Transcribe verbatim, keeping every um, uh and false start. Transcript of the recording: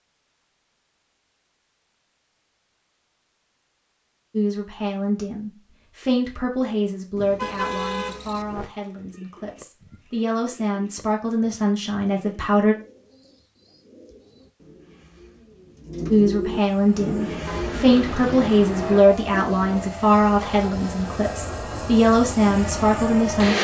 The views were pale and dim. Faint purple hazes blurred the outlines of far-off headlands and cliffs. The yellow sand sparkled in the sunshine as if powdered. The views were pale and dim. Faint purple hazes blurred the outlines of far-off headlands and cliffs. The yellow sand sparkled in the sunshine.